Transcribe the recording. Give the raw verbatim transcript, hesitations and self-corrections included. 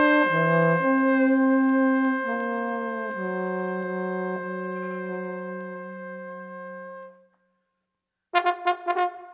(no speech)